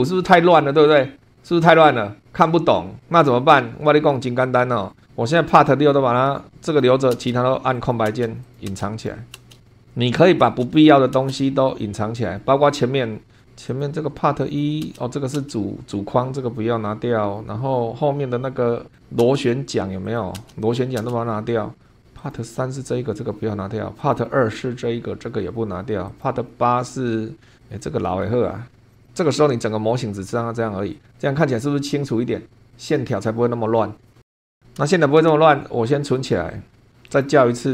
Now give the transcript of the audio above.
是不是太乱了，对不对？是不是太乱了？看不懂，那怎么办？我跟你讲很简单哦，我现在 Part 6都把它这个留着，其他都按空白键隐藏起来。你可以把不必要的东西都隐藏起来，包括前面这个 Part 1哦，这个是主框，这个不要拿掉。然后后面的那个螺旋桨有没有？螺旋桨都把它拿掉。Part 3是这个不要拿掉。Part 2是这个也不拿掉。Part 8是这个老也好啊。这个时候你整个模型只让它这样而已，这样看起来是不是清楚一点？线条才不会那么乱。那线条不会这么乱，我先存起来，再叫一次。